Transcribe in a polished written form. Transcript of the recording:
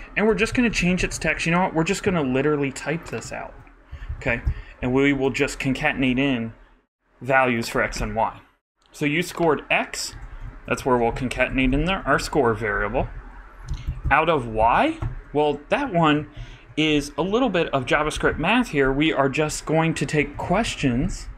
And we're just going to change its text. You know what? We're just going to literally type this out. Okay? And we will just concatenate in values for x and y. So you scored x. That's where we'll concatenate in there our score variable. Out of y, well, that one is a little bit of JavaScript math here. We are just going to take questions